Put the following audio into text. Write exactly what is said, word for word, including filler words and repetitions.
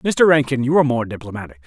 Mister Rankin, you are more diplomatic.